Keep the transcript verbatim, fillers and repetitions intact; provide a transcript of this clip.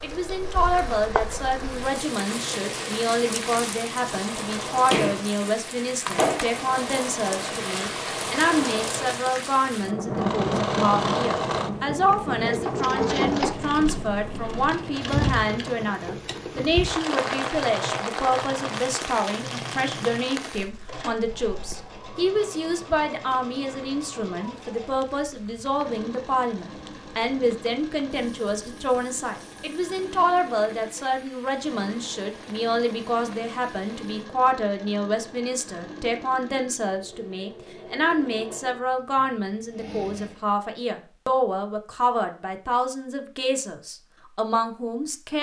It was intolerable that certain regiments should, merely because they happened to be quartered near Westminster, take on themselves to be inundate several governments in the course of half a year. As often as the truncheon was transferred from one feeble hand to another, the nation would be pillaged for the purpose of bestowing a fresh donative on the troops. He was used by the army as an instrument for the purpose of dissolving the parliament, and was then contemptuously thrown aside. It was intolerable that certain regiments should, merely because they happened to be quartered near Westminster, take on themselves to make and unmake several governments in the course of half a year. Dover were covered by thousands of gazers, among whom